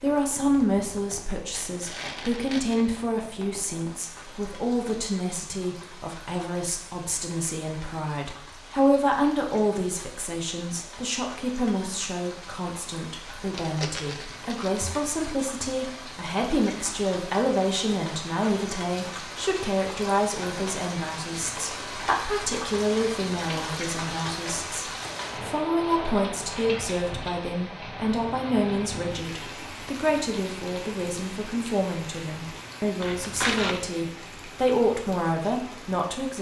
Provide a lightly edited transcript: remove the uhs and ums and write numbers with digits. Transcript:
There are some merciless purchasers who contend for a few cents with all the tenacity of avarice, obstinacy and pride. However, under all these vexations, the shopkeeper must show constant urbanity, a graceful simplicity, a happy mixture of elevation and naivete should characterize authors and artists, but particularly female authors and artists. Following are points to be observed by them, and are by no means rigid. The greater therefore the reason for conforming to them, no rules of civility. They ought, moreover, not to exist